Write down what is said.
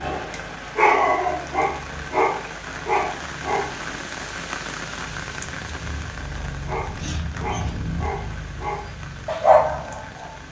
(no speech)